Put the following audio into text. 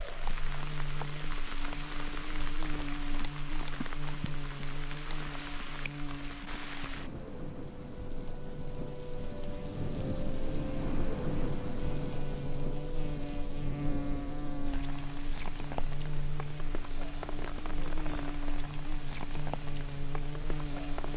(no speech)